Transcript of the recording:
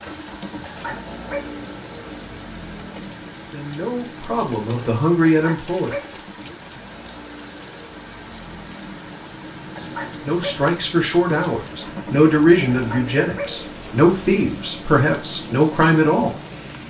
And no problem of the hungry and employed. No strikes for short hours, no derision of eugenics, no thieves, perhaps no crime at all.